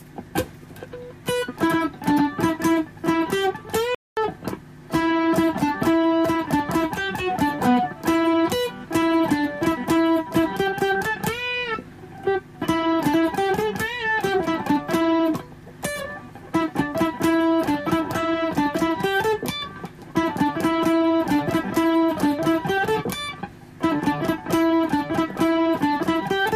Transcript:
(no speech)